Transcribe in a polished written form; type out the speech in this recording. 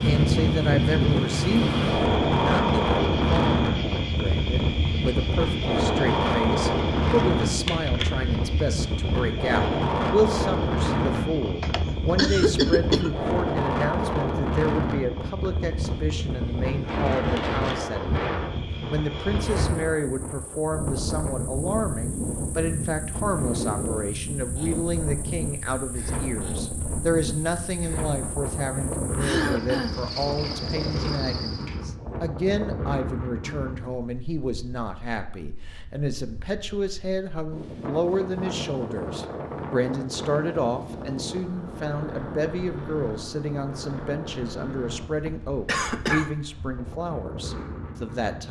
can't say that I've ever received not granted, with a perfectly straight face, but with a smile trying its best to break out. Will Summers, the fool, one day spread through court an announcement that there would be a public exhibition in the main hall of the palace that evening, when the Princess Mary would perform the somewhat alarming, but in fact harmless operation of wheedling the king out of his ears. There is nothing in life worth having compared with it for all its pains and agonies. Again, Ivan returned home, and he was not happy, and his impetuous head hung lower than his shoulders. Brandon started off, and soon found a bevy of girls sitting on some benches under a spreading oak, weaving spring flowers. Of that